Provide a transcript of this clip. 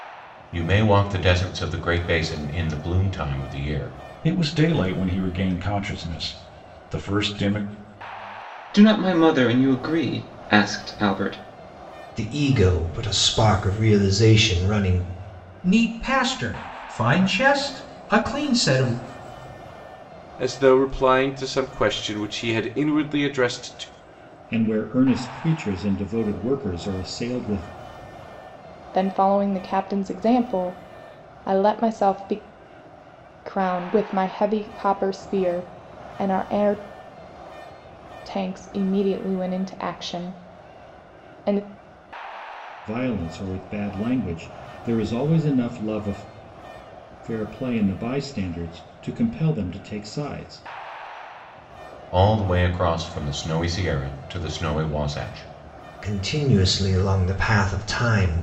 You may walk the deserts of the Great Basin in the bloom time of the year. It was daylight when he regained consciousness. The first dim... Do not my mother and you agree? Asked Albert. The ego, but a spark of realization running. Neat pastern, fine chest, a clean set of... As though replying to some question which he had inwardly addressed to... And where earnest preachers and devoted workers are assailed with... Then following the captain's example, I let myself be crowned with my heavy copper sphere, and our air tanks immediately went into action. And violence or with bad language, there is always enough love of fair play in the bystanders to compel them to take sides. All the way across from the snowy Sierra to the snowy Wasatch. Continuously along the path of time,